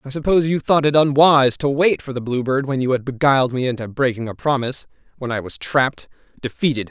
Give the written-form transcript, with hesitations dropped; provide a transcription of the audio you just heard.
I suppose you thought it unwise to wait for the Bluebird when you had beguiled me into breaking a promise, when I was trapped, defeated,